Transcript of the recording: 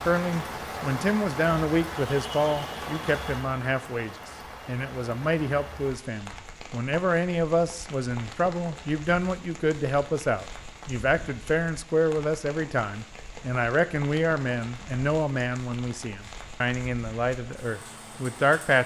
Currently, when Tim was down a week with his fall, we kept him on half wages, and it was a mighty help to his family. Whenever any of us was in trouble, you've done what you could to help us out. You've acted fair and square with us every time, and I reckon we are men and know a man when we see him, shining in the light of the earth, with dark patches